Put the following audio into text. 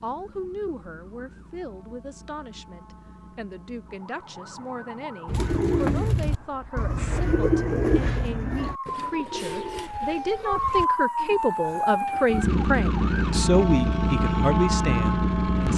All who knew her were filled with astonishment, and the Duke and Duchess more than any, for though they thought her a simpleton and a weak creature, they did not think her capable of crazy praying. So weak he could hardly stand, and